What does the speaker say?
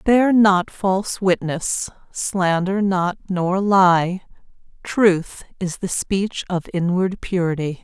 Bear not false witness, slander not nor lie. Truth is the speech of inward purity.